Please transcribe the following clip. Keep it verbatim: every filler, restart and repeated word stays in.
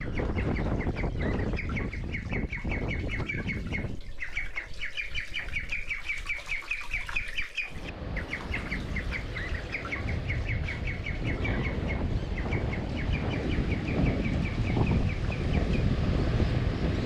(no speech)